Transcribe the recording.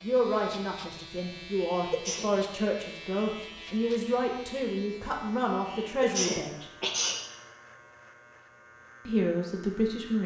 You're right enough, Mr. Flynn, you are, as far as churches go, and you was right too when you cut and run off the Treasury bench. Heroes of the British Marine.